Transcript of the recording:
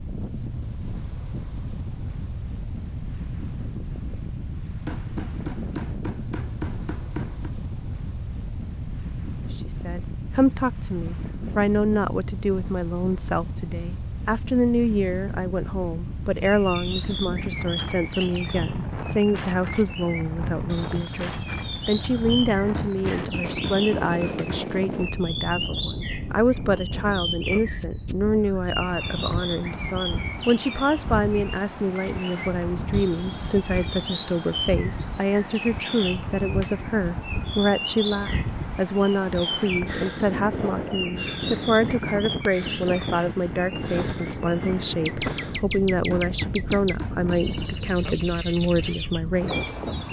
she said. "Come talk to me, for I know not what to do with my lone self to-day." After the New Year I went home, but ere long Mrs. Montresor sent for me again, saying that the house was lonely without little Beatrice. Then she leaned down to me until her splendid eyes looked straight into my dazzled ones. I was but a child and innocent, nor knew I aught of honour and dishonour. When she paused by me and asked me lightly of what I was dreaming, since I had such a sober face, I answered her truly that it was of her, whereat she laughed, as one not ill pleased, and said half mockingly, before I took heart of grace when I thought of my dark face and sparkling shape, hoping that when I should be grown up I might be counted not unworthy of my race.